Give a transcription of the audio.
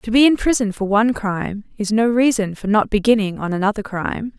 To be in prison for one crime is no reason for not beginning on another crime.